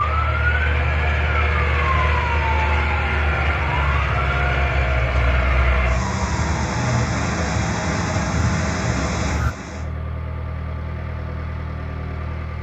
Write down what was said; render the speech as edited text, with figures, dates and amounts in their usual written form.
(no speech)